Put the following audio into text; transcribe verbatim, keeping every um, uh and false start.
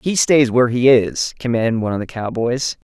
He stays where he is, command one of the cowboys.